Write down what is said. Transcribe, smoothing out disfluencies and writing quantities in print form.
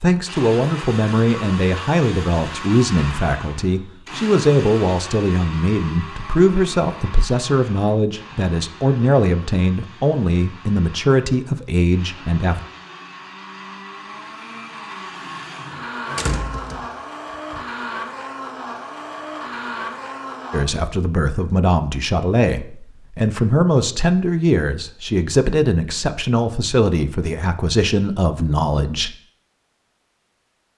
Thanks to a wonderful memory and a highly developed reasoning faculty, she was able, while still a young maiden, to prove herself the possessor of knowledge that is ordinarily obtained only in the maturity of age and after. After the birth of Madame du Châtelet, and from her most tender years she exhibited an exceptional facility for the acquisition of knowledge.